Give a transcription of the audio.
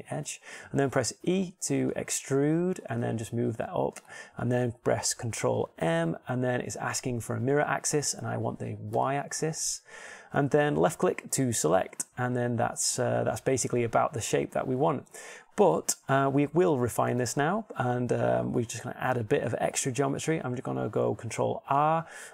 edge, and then press E to extrude, and then just move that up, and then press Control M, and then it's asking for a mirror axis, and I want the Y axis, and then left click to select, and then that's basically about the shape that we want. But we will refine this now, and we're just going to add a bit of extra geometry. I'm just going to go Control R,